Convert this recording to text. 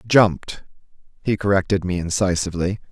Jumped, he corrected me incisively.